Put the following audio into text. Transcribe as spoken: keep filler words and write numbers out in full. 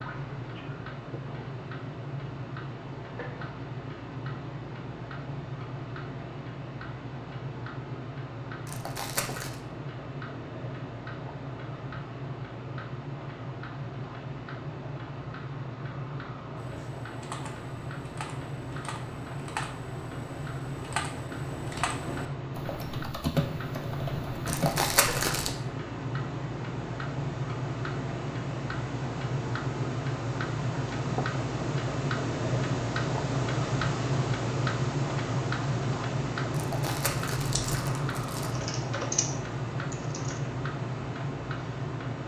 (no speech)